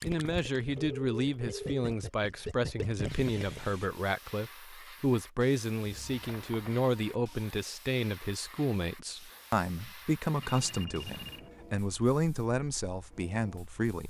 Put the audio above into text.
In a measure, he did relieve his feelings by expressing his opinion of Herbert Ratcliffe, who was brazenly seeking to ignore the open disdain of his schoolmates. Become accustomed to him, and was willing to let himself be handled freely.